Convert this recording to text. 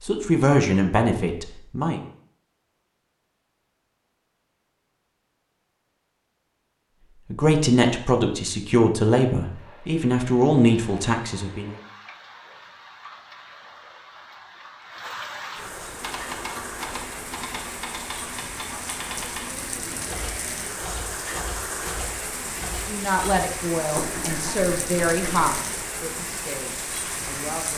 Such reversion and benefit might a greater net product is secured to labour, even after all needful taxes have been. Do not let it boil and serve very hot with the steak.